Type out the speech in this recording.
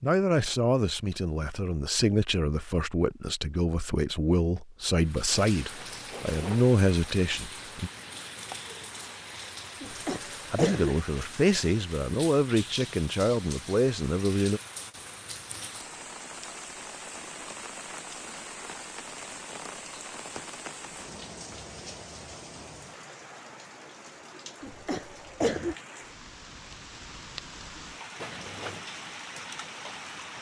Now that I saw the Smeaton letter and the signature of the first witness to Gilverthwaite's will side by side, I had no hesitation. I didn't get a look at their faces, but I know every chick and child in the place and everybody in it.